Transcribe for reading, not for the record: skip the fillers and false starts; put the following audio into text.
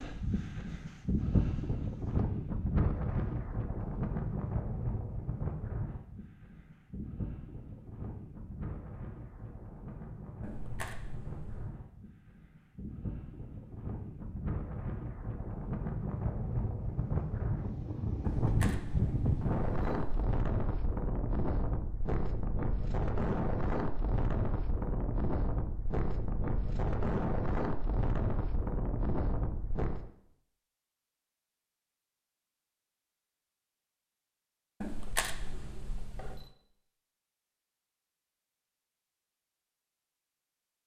(no speech)